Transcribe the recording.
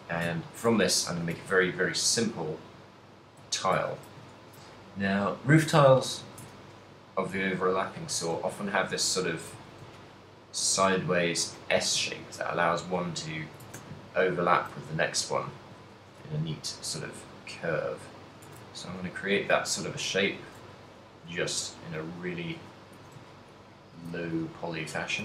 And from this, I'm going to make a very, very simple tile. Now, roof tiles of the overlapping sort often have this sort of sideways S shape that allows one to overlap with the next one in a neat sort of curve. So I'm going to create that sort of a shape just in a really low poly fashion.